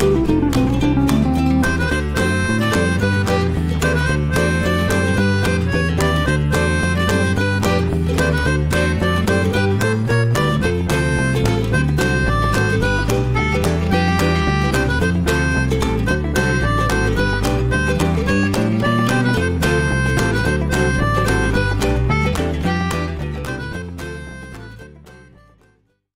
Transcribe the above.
(no speech)